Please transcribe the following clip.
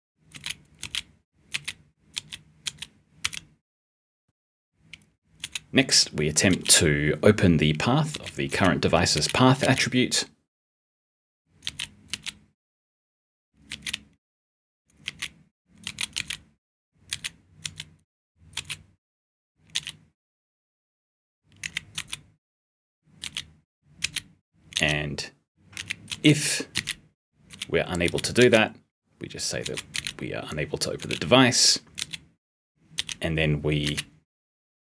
Next, we attempt to open the path of the current device's path attribute. And if we're unable to do that, we just say that we are unable to open the device, and then we